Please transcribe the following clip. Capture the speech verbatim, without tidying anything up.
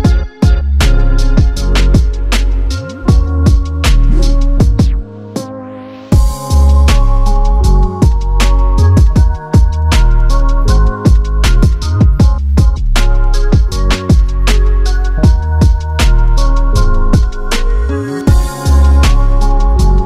(no speech)